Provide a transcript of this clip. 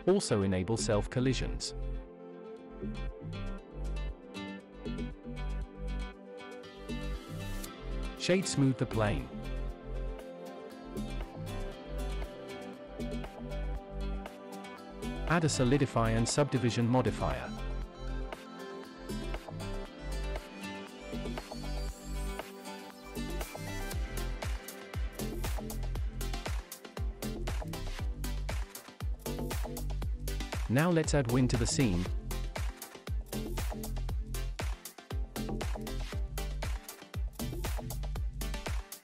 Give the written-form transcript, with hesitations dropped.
also enable self-collisions. Shade smooth the plane. Add a solidify and subdivision modifier. Now let's add wind to the scene.